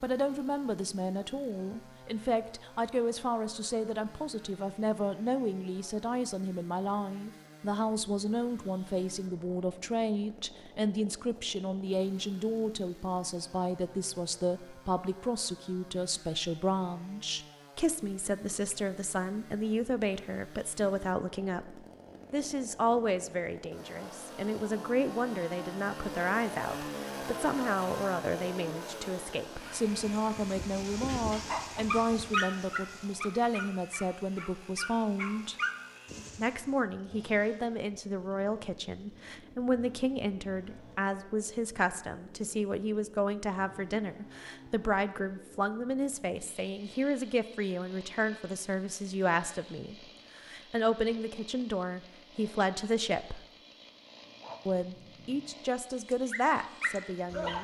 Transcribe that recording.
But I don't remember this man at all. In fact, I'd go as far as to say that I'm positive I've never knowingly set eyes on him in my life. The house was an old one facing the Board of Trade, and the inscription on the ancient door told passers-by that this was the Public Prosecutor's Special Branch. "Kiss me," said the Sister of the Sun, and the youth obeyed her, but still without looking up. This is always very dangerous, and it was a great wonder they did not put their eyes out, but somehow or other they managed to escape. Simpson Harker made no remark, and Bryce remembered what Mr. Dellingham had said when the book was found. Next morning he carried them into the royal kitchen, and when the king entered, as was his custom, to see what he was going to have for dinner, the bridegroom flung them in his face, saying, "Here is a gift for you in return for the services you asked of me." And opening the kitchen door, he fled to the ship. "Would each just as good as that," said the young man.